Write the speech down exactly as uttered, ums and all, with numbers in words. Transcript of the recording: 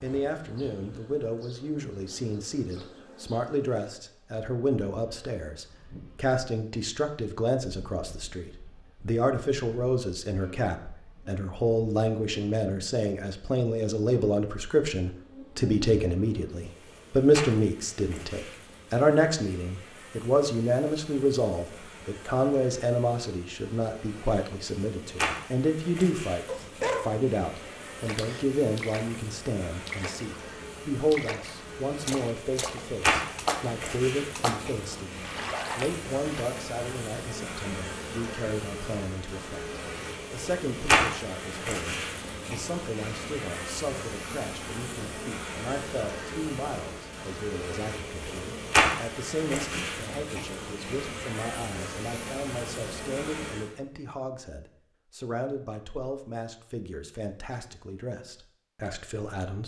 In the afternoon, the widow was usually seen seated, smartly dressed, at her window upstairs, casting destructive glances across the street, the artificial roses in her cap and her whole languishing manner saying as plainly as a label on a prescription, to be taken immediately. But Mister Meeks didn't take. At our next meeting, it was unanimously resolved that Conway's animosity should not be quietly submitted to. And if you do fight, fight it out, and don't give in while you can stand and see. Behold us once more face to face, like David and Philistine. Late one dark Saturday night in September, we carried our plan into effect. A second pistol shot was heard, and something I stood on sunk with a crash beneath my feet, and I fell two miles, as really as I could compute. At the same instant, the handkerchief was whisked from my eyes, and I found myself standing in an empty hogshead, surrounded by twelve masked figures fantastically dressed. Asked Phil Adams,